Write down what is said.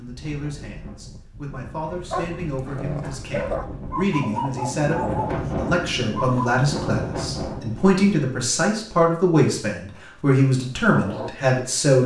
in the tailor's hands, with my father standing over him with his cane, reading him as he sat at work a lecture upon the lattice class, and pointing to the precise part of the waistband where he was determined to have it sewed